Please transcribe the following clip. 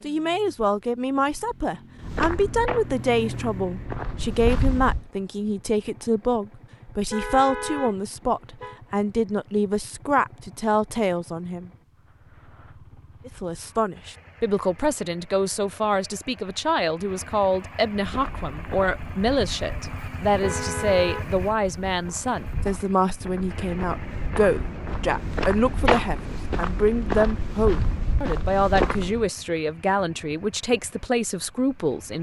So you may as well give me my supper, and be done with the day's trouble." She gave him that, thinking he'd take it to the bog, but he fell to on the spot, and did not leave a scrap to tell tales on him. Ithel astonished. Biblical precedent goes so far as to speak of a child who was called Ibn Hakwam, or Melishit, that is to say, the wise man's son. Says the master when he came out, "Go, Jack, and look for the heifers, and bring them home." By all that casuistry of gallantry which takes the place of scruples in